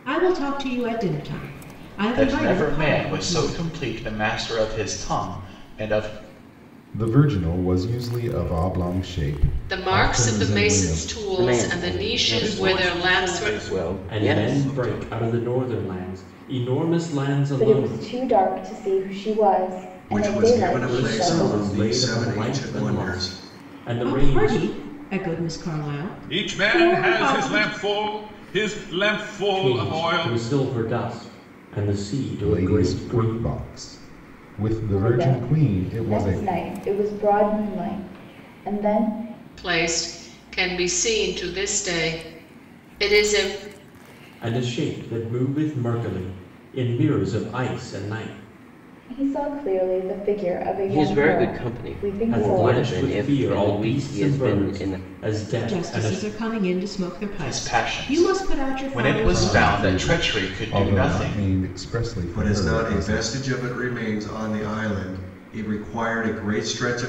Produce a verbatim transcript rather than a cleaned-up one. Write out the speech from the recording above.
I will talk to you at dinner time. I have that never man was so complete a master of his tongue and of... The virginal was usually of oblong shape. The marks of the mason's tools and the niches where their lamps were... Well, and yes. men break out of the northern lands, enormous lands alone. But it was too dark to see who she was. Which was given a place of these seven ancient wonders. And the oh, party, echoed Miss Carlyle. Each man has his lamp full, his lamp full of oil. To silver dust, and the sea to a great green box. With the Virgin Queen, it was Next a... night, it was broad moonlight, and then... Placed, can be seen to this day. It is a... And a shape that moveth murkily, in mirrors of ice and night. He saw clearly the figure of a young girl. He is very good company. Weeping as blushed with fear all beasts he has been in the... As death the justices are coming in to smoke their pipes. Passions. You must put out your When it was found that treachery could do nothing, expressly but as not a vestige of it remains on the island, it required a great stretch of